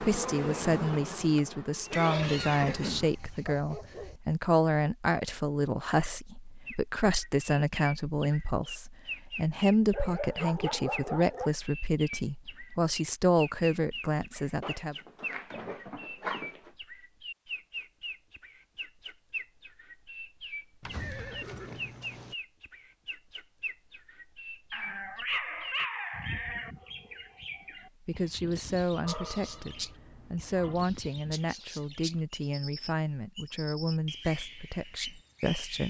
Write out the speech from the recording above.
Christie was suddenly seized with a strong desire to shake the girl, and call her an artful little hussy, but crushed this unaccountable impulse, and hemmed a pocket handkerchief with reckless rapidity, while she stole covert glances at the tableau. Because she was so unprotected, and so wanting in the natural dignity and refinement which are a woman's best protection. Gesture.